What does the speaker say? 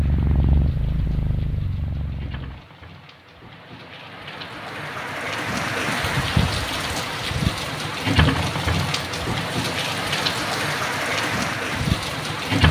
(no speech)